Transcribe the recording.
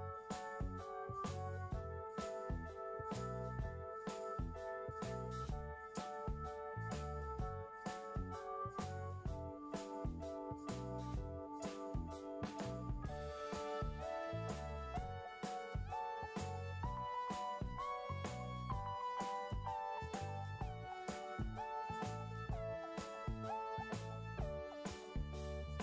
(no speech)